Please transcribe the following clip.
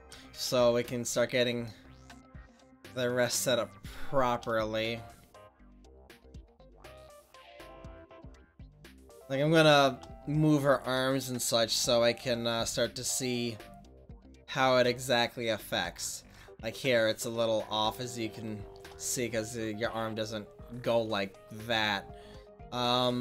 so we can start getting the rest set up properly. Like, I'm gonna move her arms and such so I can start to see how it exactly affects. Like here, it's a little off, as you can see, because your arm doesn't go like that.